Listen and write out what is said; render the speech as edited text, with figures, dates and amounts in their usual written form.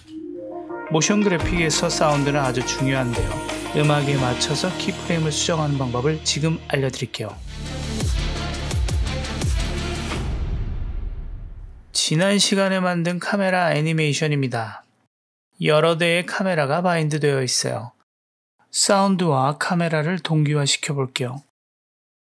모션 그래픽에서 사운드는 아주 중요한데요. 음악에 맞춰서 키프레임을 수정하는 방법을 지금 알려드릴게요. 지난 시간에 만든 카메라 애니메이션입니다. 여러 대의 카메라가 바인드 되어 있어요. 사운드와 카메라를 동기화 시켜 볼게요.